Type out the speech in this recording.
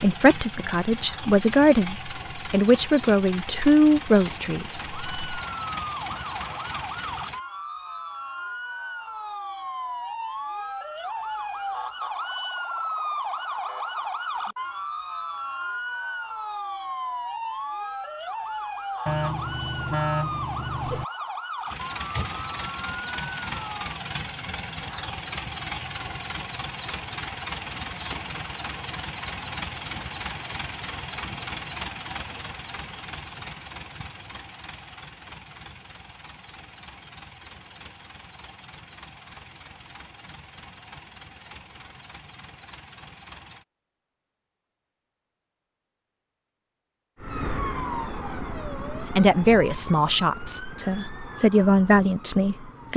In front of the cottage was a garden, in which were growing 2 rose trees. And at various small shops, sir, said Yvonne valiantly,